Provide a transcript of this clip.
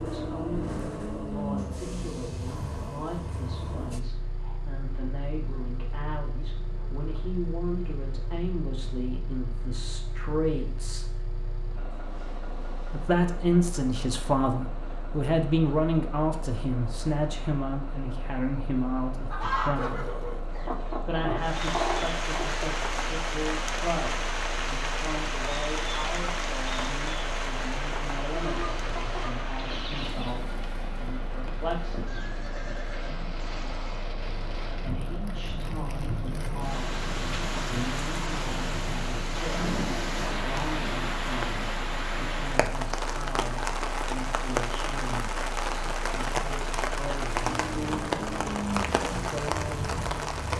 When he wandered aimlessly in the streets. At that instant his father, who had been running after him, snatched him up and carried him out of the crowd. But I have expected to such a crowd and find the way out and ask himself in perplexity. And each time he paused,